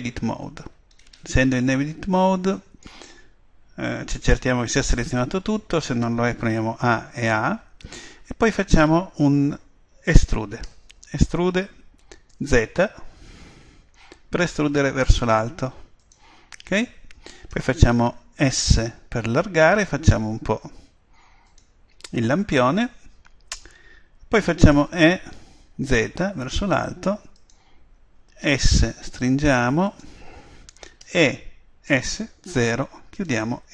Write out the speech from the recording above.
edit mode. Essendo in edit mode ci accertiamo che sia selezionato tutto, se non lo è premiamo A e A e poi facciamo un estrude Z per estrudere verso l'alto, ok? Poi facciamo S per allargare, facciamo un po' il lampione, poi facciamo Z verso l'alto, S stringiamo, S 0, chiudiamo